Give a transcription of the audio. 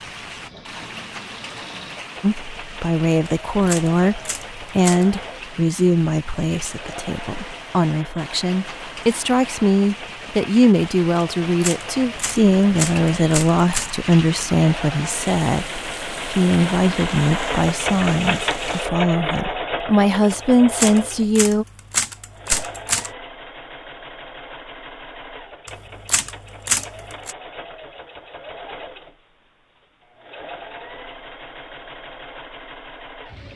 by way of the corridor and resume my place at the table. On reflection, it strikes me that you may do well to read it too. Seeing that I was at a loss to understand what he said, he invited me by signs to follow him. My husband sends to you.